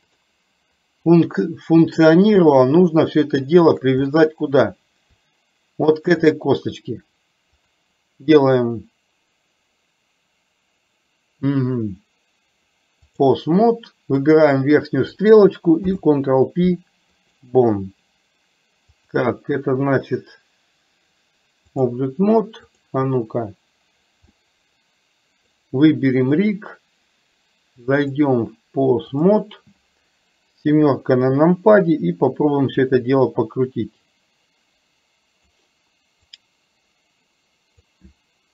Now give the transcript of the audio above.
функционировало, нужно все это дело привязать куда? Вот к этой косточке. Делаем Pause Mode, выбираем верхнюю стрелочку и Ctrl-P, Bone. Так, это значит Object Mode. А ну-ка. Выберем Rig. Зайдем в Pause Mode. Семерка на нампаде и попробуем все это дело покрутить.